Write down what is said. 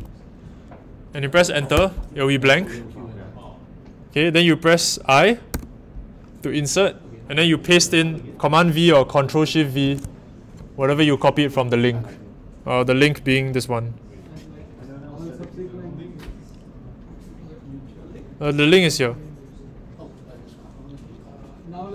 and you press enter, it will be blank. Okay, then you press I to insert, and then you paste in Command V or Control Shift V, whatever you copied from the link. The link being this one. The link is here.